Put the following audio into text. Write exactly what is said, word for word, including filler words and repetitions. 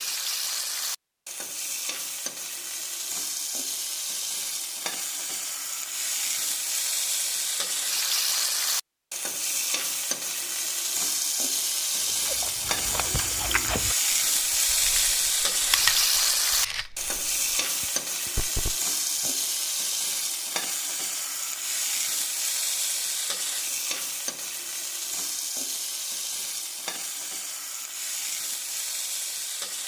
(no speech)